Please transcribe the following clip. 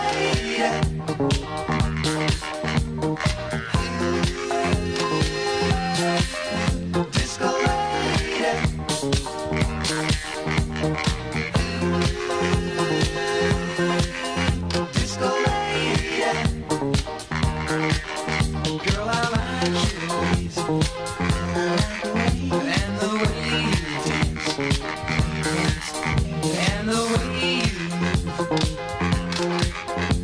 (no speech)